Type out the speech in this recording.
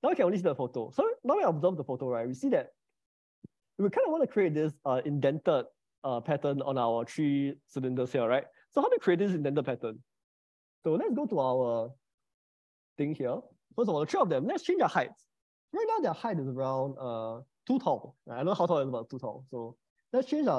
Now we can only see the photo. So now we observe the photo, right? We see that we kind of want to create this indented pattern on our 3 cylinders here, right? So how to create this indented pattern? So let's go to our thing here. First of all, the 3 of them, let's change their heights. Right now, their height is around 2 tall. I don't know how tall it is, about 2 tall. So let's change our